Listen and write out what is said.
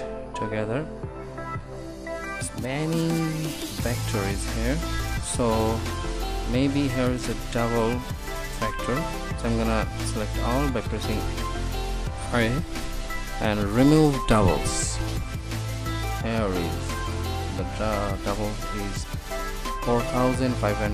together. There's many factories here, so maybe here is a double factor. So I'm gonna select all by pressing A and remove doubles. Here is the double is 4,500.